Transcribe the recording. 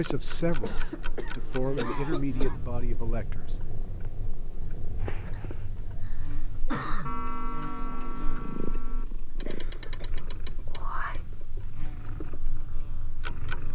choice of several to form an intermediate body of electors.